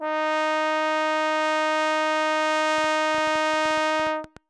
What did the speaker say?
(no speech)